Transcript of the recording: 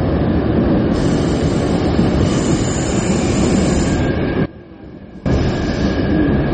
(no speech)